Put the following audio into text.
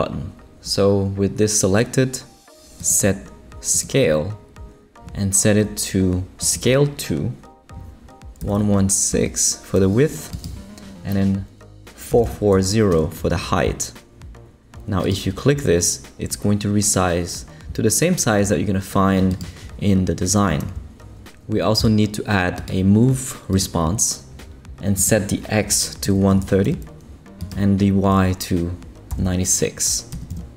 button. So with this selected, set scale and set it to scale to 116 for the width and then 440 for the height. Now if you click this, it's going to resize to the same size that you're going to find in the design. We also need to add a move response and set the X to 130 and the Y to 96.